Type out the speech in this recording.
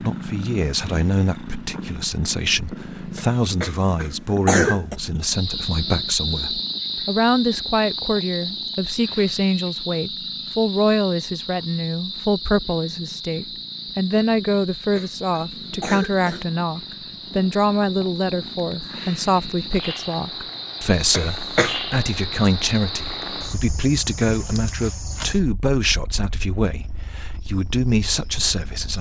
Not for years had I known that particular sensation. Thousands of eyes boring holes in the centre of my back somewhere. Around this quiet courtier, obsequious angels wait. Full royal is his retinue, full purple is his state. And then I go the furthest off, to counteract a knock, then draw my little letter forth, and softly pick its lock. Fair sir, out of your kind charity, would be pleased to go a matter of 2 bow shots out of your way. You would do me such a service as